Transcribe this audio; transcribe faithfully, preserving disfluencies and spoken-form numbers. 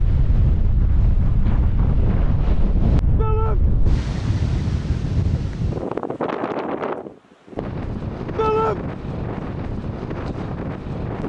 (no speech)